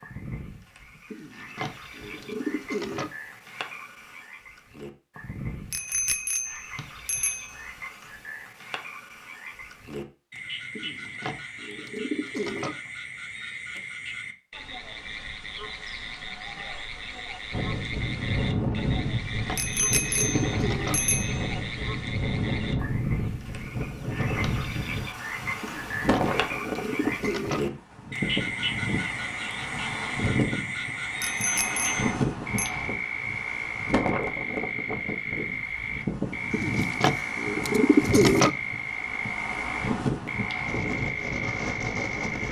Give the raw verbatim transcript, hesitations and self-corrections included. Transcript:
(no speech)